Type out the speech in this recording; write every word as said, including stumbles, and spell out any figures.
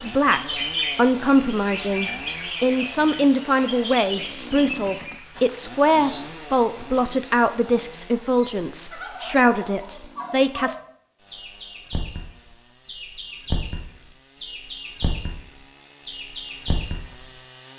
Black, uncompromising, in some indefinable way, brutal, its square bulk blotted out the disk's effulgence, shrouded it. They cast...